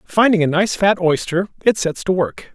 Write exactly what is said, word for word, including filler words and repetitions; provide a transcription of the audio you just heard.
Finding a nice fat oyster, it sets to work.